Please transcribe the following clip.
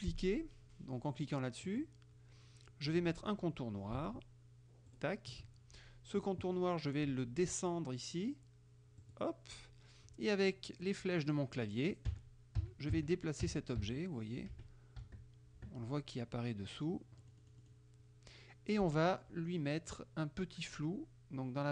dupliquer, donc en cliquant là-dessus, je vais mettre un contour noir, tac. Ce contour noir, je vais le descendre ici, hop, et avec les flèches de mon clavier, je vais déplacer cet objet, vous voyez, on le voit qui apparaît dessous, et on va lui mettre un petit flou, donc dans la